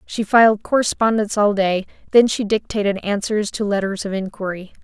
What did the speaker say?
She filed correspondence all day, then she dictated answers to letters of inquiry.